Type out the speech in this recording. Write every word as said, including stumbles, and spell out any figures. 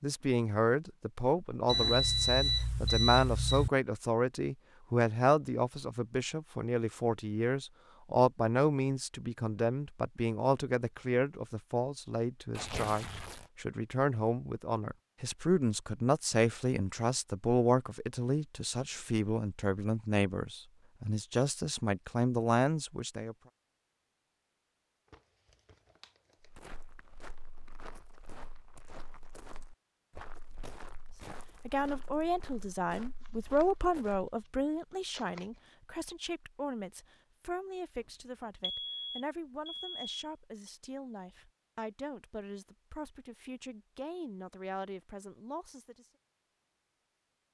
This being heard, the Pope and all the rest said that a man of so great authority, who had held the office of a bishop for nearly forty years, ought by no means to be condemned, but being altogether cleared of the faults laid to his charge, should return home with honor. His prudence could not safely entrust the bulwark of Italy to such feeble and turbulent neighbors, and his justice might claim the lands which they oppressed. A gown of oriental design, with row upon row of brilliantly shining, crescent-shaped ornaments firmly affixed to the front of it, and every one of them as sharp as a steel knife. I don't, but it is the prospect of future gain, not the reality of present losses, that is...